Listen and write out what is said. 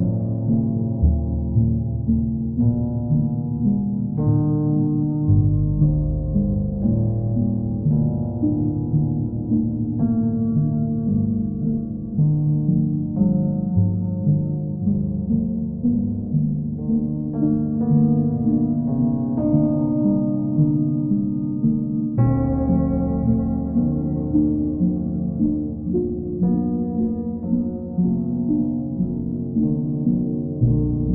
(no speech)